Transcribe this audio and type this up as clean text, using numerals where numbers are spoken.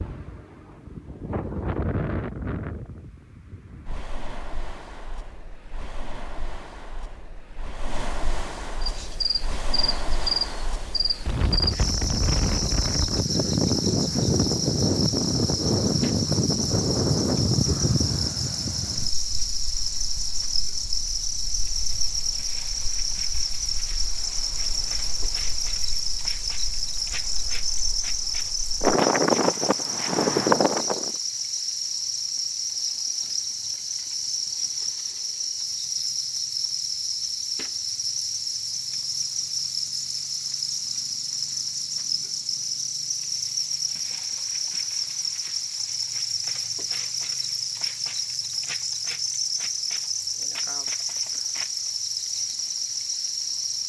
(no speech)